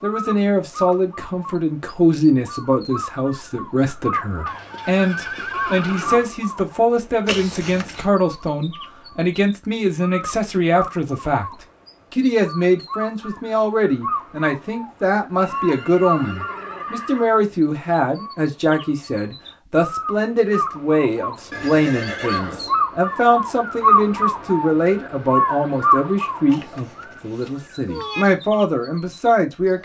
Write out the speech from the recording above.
There was an air of solid comfort and coziness about this house that rested her. And he says he's the fullest evidence against Cardlestone, and against me as an accessory after the fact. Kitty has made friends with me already, and I think that must be a good omen. Mr. Merrithew had, as Jackie said, the splendidest way of splaining things, and found something of interest to relate about almost every street of the little city. My father, and besides, we are